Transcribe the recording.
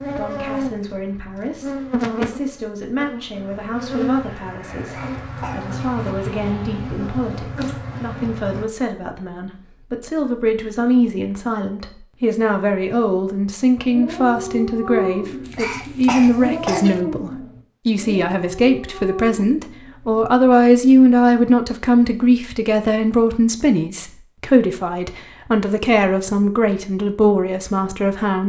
Don Cassins were in Paris, his sister was at Matching with a house full of other palaces, and his father was again deep in politics. Nothing further was said about the man, but Silverbridge was uneasy and silent. "He is now very old and sinking fast into the grave, but even the wreck is noble. You see I have escaped for the present, or otherwise you and I would not have come to grief together in Broughton Spinnies, codified under the care of some great and laborious master of hounds.